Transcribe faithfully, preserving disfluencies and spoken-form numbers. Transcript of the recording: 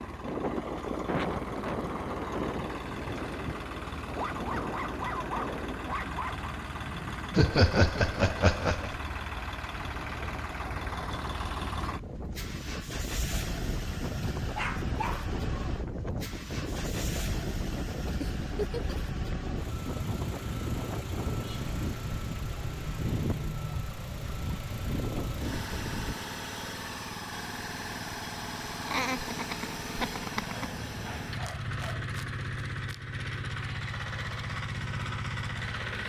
(no speech)